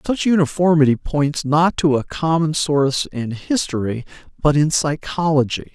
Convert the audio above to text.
Such uniformity points not to a common source in history, but in psychology.